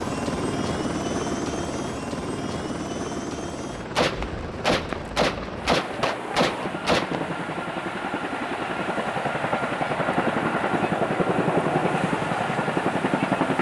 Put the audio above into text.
(no speech)